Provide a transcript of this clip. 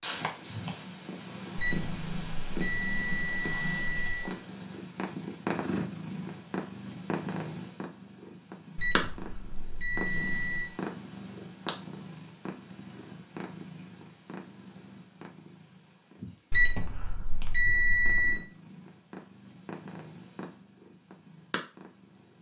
(no speech)